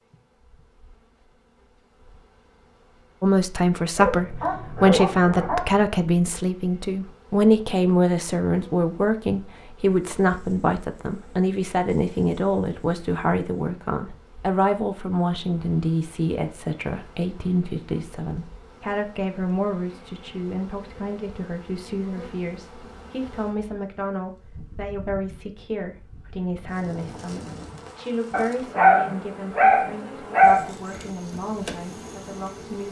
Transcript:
Almost time for supper, when she found that Kadok had been sleeping too. When he came where the servants were working, he would snap and bite at them, and if he said anything at all, it was to hurry the work on. Arrival from Washington, D.C., etc., 1857. Kadok gave her more roots to chew and talked kindly to her to soothe her fears. He told Mr. MacDonald that you're very sick here, putting his hand on his stomach. She looked very sorry and gave him quick drink after working a long time, but the lots knew